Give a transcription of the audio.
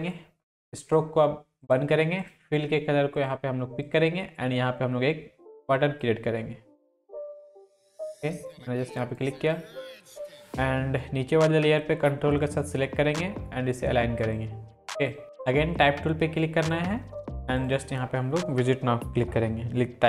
Stroke को आप बंद करेंगे, फिल के कलर को यहाँ पे हम लोग पिक करेंगे एंड यहाँ पे हम लोग एक पैटर्न क्रिएट करेंगे। ओके, मैंने जस्ट यहाँ पे क्लिक किया एंड नीचे वाले लेयर पे कंट्रोल के साथ सिलेक्ट करेंगे एंड इसे अलाइन करेंगे। ओके, अगेन टाइप टूल पे क्लिक करना है एंड जस्ट यहाँ पे हम लोग विजिट नाउ क्लिक करेंगे,